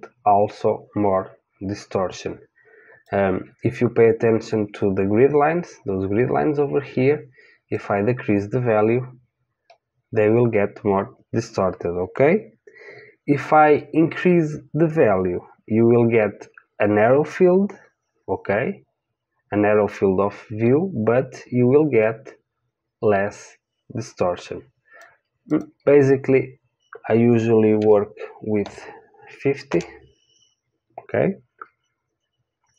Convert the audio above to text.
also more distortion. If you pay attention to the grid lines, those grid lines over here, if I decrease the value, they will get more distorted, okay? If I increase the value, you will get a narrow field, okay? A narrow field of view, but you will get less distortion. Basically, I usually work with 50, okay?